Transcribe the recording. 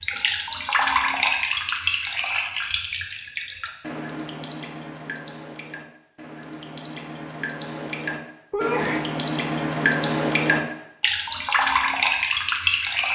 (no speech)